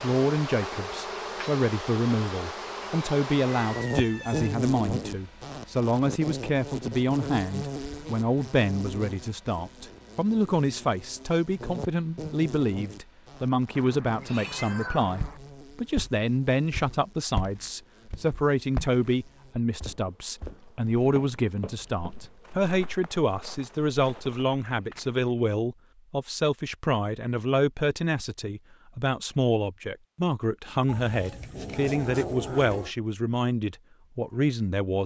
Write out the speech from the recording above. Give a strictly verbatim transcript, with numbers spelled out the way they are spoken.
Lord and Jacobs were ready for removal, and Toby allowed to do as he had a mind to, so long as he was careful to be on hand when old Ben was ready to start. From the look on his face, Toby confidently believed the monkey was about to make some reply, but just then Ben shut up the sides, separating Toby and Mister Stubbs, and the order was given to start. Her hatred to us is the result of long habits of ill will, of selfish pride, and of low pertinacity about small objects. Margaret hung her head, feeling that it was well she was reminded what reason there was